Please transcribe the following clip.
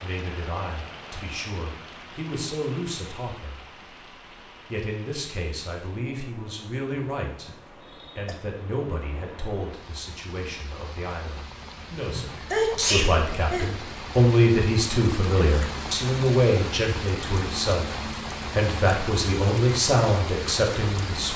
Neither did I, to be sure, he was so loose a talker. Yet in this case I believe he was really right, and that nobody had told the situation of the island. "No, sir," replied the captain, "only that he's too familiar," whistling away gently to himself, and that was the only sound excepting the